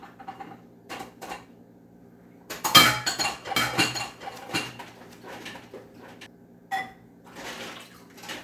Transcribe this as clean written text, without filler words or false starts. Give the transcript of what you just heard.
(no speech)